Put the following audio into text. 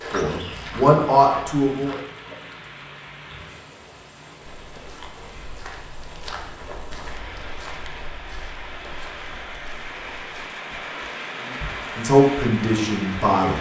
One ought to avoid. It's all conditioned by